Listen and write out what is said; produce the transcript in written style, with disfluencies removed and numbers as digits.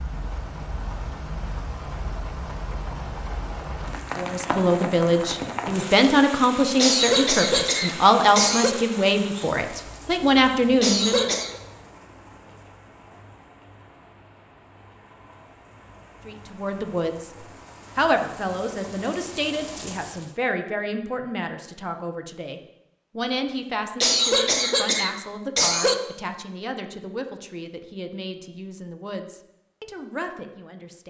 Forest below the village. It was bent on accomplishing a certain purpose, and all else must give way before it. Late one afternoon, street toward the woods. However, fellows, as the notice stated, we have some very, very important matters to talk over today. One end he fastened securely to the front axle of the car, attaching the other to the whiffle tree that he had made to use in the woods. To rough it, you understand.